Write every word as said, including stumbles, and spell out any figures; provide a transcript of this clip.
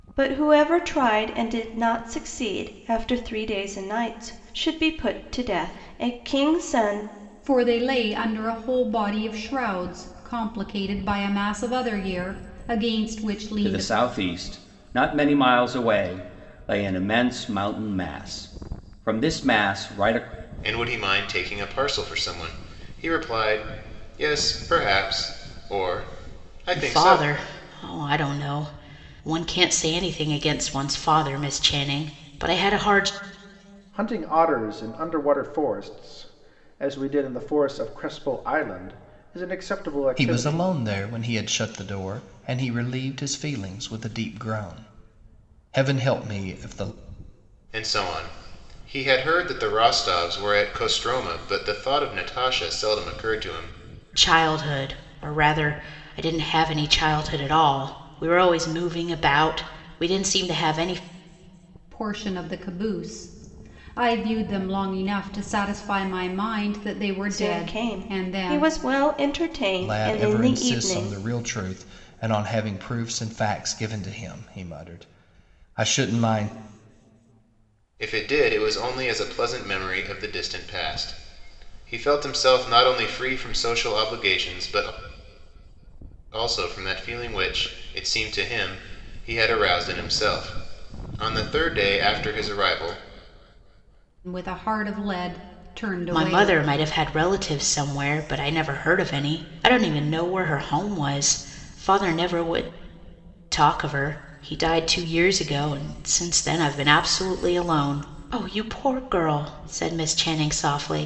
But whoever tried and did not succeed after three days and nights should be put to death. A king's son for they lay under a whole body of shrouds, complicated by a mass of other gear, against which leaned to the southeast, not many miles away, lay an immense mountain mass. From this mass right across. And would he mind taking a parcel for someone? He replied, yes, perhaps, or I think father. So. Oh, I don't know. One can't say anything against one's father, Miss Channing, but I had a hard... Hunting otters in underwater forests, as we did in the forests of Crespo Island, is an acceptable activity. He was alone there when he had shut the door, and he relieved his feelings with a deep groan. Heaven help me if the... And so on. He had heard that the Rostovs were at Kostroma, but the thought of Natasha seldom occurred to him. Childhood, or rather, I didn't have any childhood at all. We were always moving about. We didn't seem to have any portion of the caboose. I viewed them long enough to satisfy my mind that they were Soon dead. Came. And then he was well entertained, Lad and ever in the insists evening... on the real truth and on having proofs and facts given to him, he muttered. I shouldn't mind. If it did, it was only as a pleasant memory of the distant past. He felt himself not only free from social obligations, but also from that feeling which, it seemed to him, he had aroused in himself. On the third day after his arrival, with a heart of lead, turned away. My mother might have had relatives somewhere, but I never heard of any. I don't even know where her home was. Father never would talk of her. He died two years ago, and since then I've been absolutely alone. Oh, you poor girl, said Miss Channing softly.